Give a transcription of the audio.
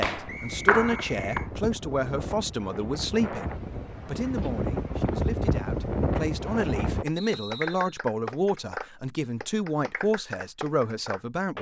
and stood on a chair close to where her foster mother was sleeping. But in the morning she was lifted out, placed on a leaf in the middle of a large bowl of water, and given 2 white horsehairs to row herself about